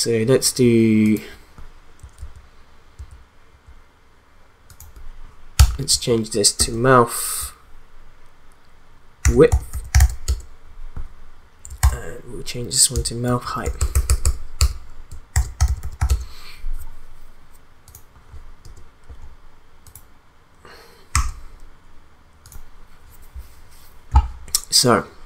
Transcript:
So let's change this to mouth width, and we'll change this one to mouth height. So